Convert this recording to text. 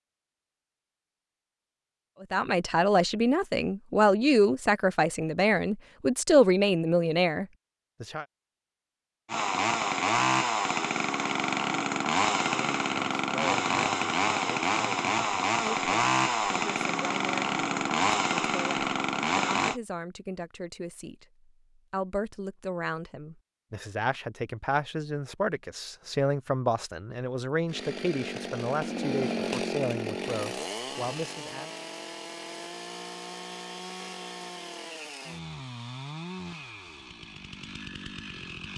Without my title, I should be nothing, while you, sacrificing the Baron, would still remain the millionaire. The child. His arm to conduct her to a seat. Albert looked around him. Mrs. Ashe had taken passage in the Spartacus, sailing from Boston, and it was arranged that Katie should spend the last 2 days before sailing with Rose, while Mrs. Ashe...